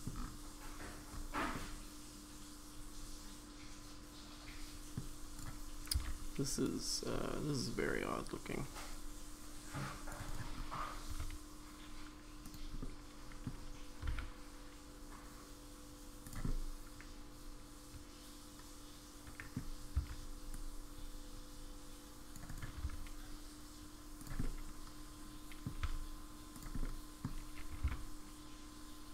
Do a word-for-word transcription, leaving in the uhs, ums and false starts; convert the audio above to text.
This is uh, this is very odd looking.